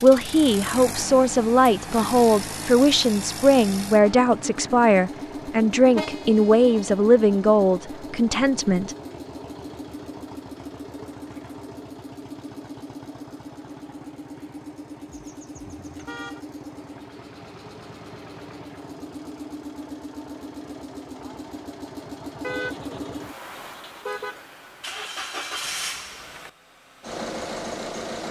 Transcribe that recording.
Will he, hope's source of light, behold fruition spring where doubts expire, and drink in waves of living gold contentment?